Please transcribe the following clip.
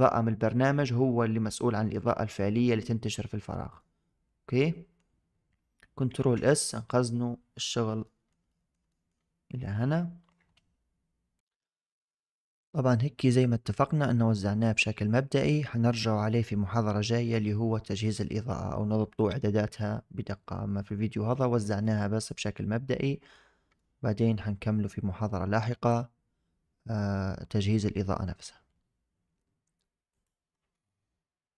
إضاءة من البرنامج هو اللي مسؤول عن الإضاءة الفعلية اللي تنتشر في الفراغ. اوكي، كنترول اس انقذنا الشغل الى هنا. طبعا هيك زي ما اتفقنا انه وزعناه بشكل مبدئي، حنرجع عليه في محاضرة جاية اللي هو تجهيز الإضاءة او نضبطوا اعداداتها بدقة. اما في الفيديو هذا وزعناها بس بشكل مبدئي، بعدين حنكمله في محاضرة لاحقة تجهيز الإضاءة نفسها.